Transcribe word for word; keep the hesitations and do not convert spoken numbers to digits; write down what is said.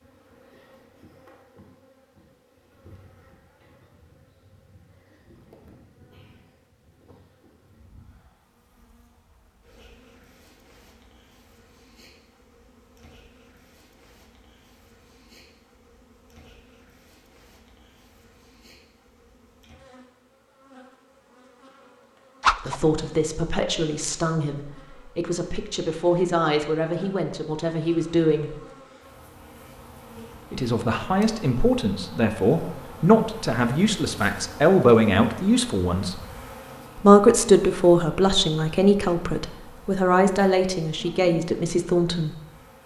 The thought of this perpetually stung him. It was a picture before his eyes wherever he went and whatever he was doing. It is of the highest importance, therefore, not to have useless facts elbowing out the useful ones. Margaret stood before her, blushing like any culprit, with her eyes dilating as she gazed at Missus Thornton.